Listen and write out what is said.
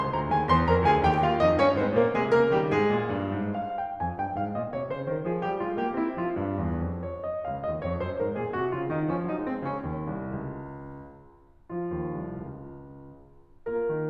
(no speech)